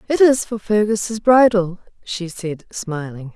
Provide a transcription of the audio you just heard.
"It is for Fergus's bridal," she said, smiling.